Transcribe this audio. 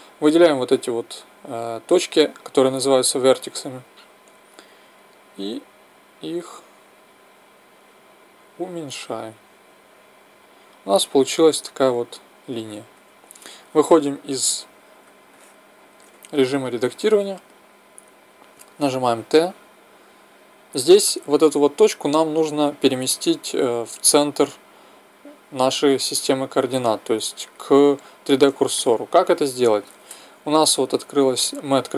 Выделяем вот эти вот точки, которые называются вертексами, и их уменьшаем. У нас получилась такая вот линия. Выходим из режима редактирования, нажимаем Т. Здесь вот эту вот точку нам нужно переместить в центр нашей системы координат, то есть к 3D курсору. Как это сделать? У нас вот мы открыли